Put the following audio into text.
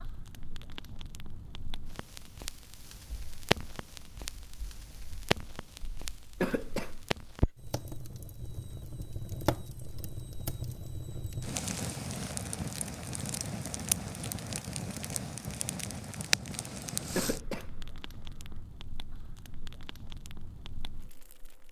(no speech)